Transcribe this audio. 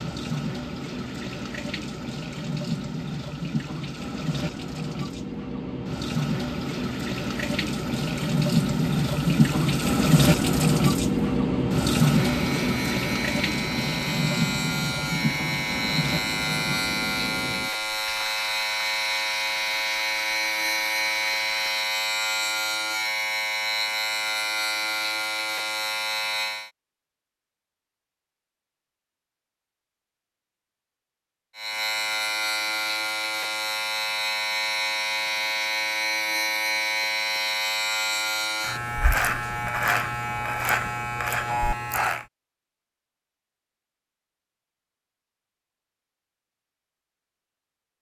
(no speech)